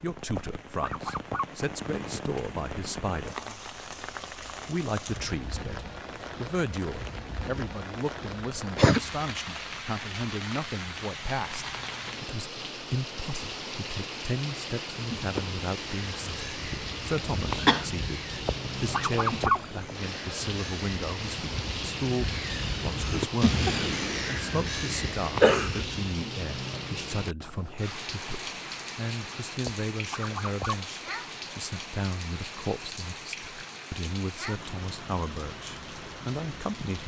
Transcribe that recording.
Your tutor, Franz, sets great store by his spider. We like the trees better, the verdure. Everybody looked and listened with astonishment, comprehending nothing of what passed. It was impossible to take 10 steps in the cabin without being seen. Sir Thomas, seated, his chair tipped back against the sill of a window, his feet on a stool, watched us work, and smoked his cigar filtering the air, which thudded from head to foot. And Christian Weber showing her a bench, she sat down with a corpse the next, in with Sir Thomas Hawerburch, and I accompanied